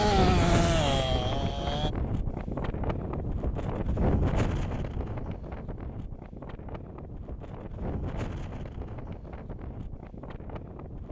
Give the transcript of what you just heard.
(no speech)